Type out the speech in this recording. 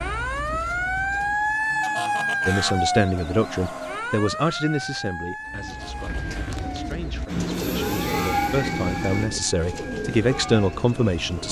The misunderstanding of the doctrine. There was uttered in this assembly, as is described in strange phrases which for the first time found necessary to give external confirmation to